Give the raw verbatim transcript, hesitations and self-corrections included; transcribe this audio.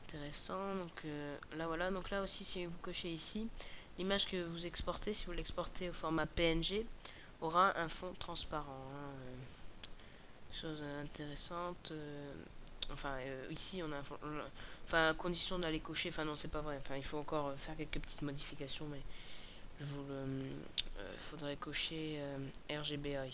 intéressant. Donc euh, là voilà, donc là aussi si vous cochez ici, l'image que vous exportez, si vous l'exportez au format P N G, aura un fond transparent. Hein, euh, chose intéressante. Euh, enfin euh, ici on a un fond, euh, enfin à condition d'aller cocher, enfin non c'est pas vrai, enfin il faut encore faire quelques petites modifications, mais je vous le euh, faudrait cocher euh, R G B A.